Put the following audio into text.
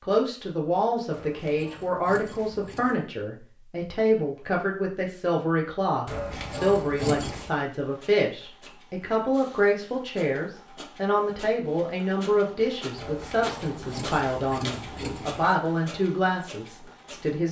Close to the walls of the cage were articles of furniture, a table covered with a silvery cloth, silvery like the sides of a fish, a couple of graceful chairs, and on the table a number of dishes with substances piled on them, a bottle and 2 glasses.